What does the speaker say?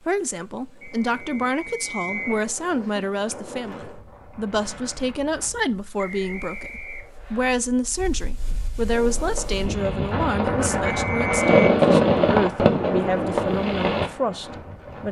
For example, in Dr. Barnicott's hall, where a sound might arouse the family, the bust was taken outside before being broken, whereas in the surgery, where there was less danger of an alarm, it was smashed where it stood. We have the phenomenon of frost.